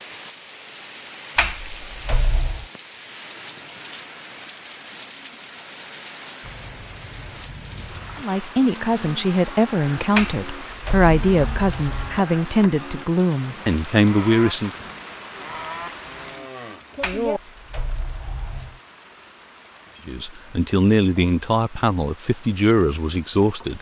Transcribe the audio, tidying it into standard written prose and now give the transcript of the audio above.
Unlike any cousin she had ever encountered, her idea of cousins having tended to gloom. Then came the wearisome. Until nearly the entire panel of 50 jurors was exhausted.